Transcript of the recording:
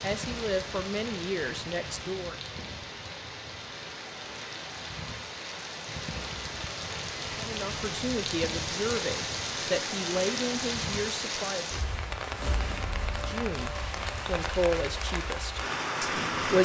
as he lived for many years next door. Had an opportunity of observing that he laid in his year's supply of June, when coal is cheapest.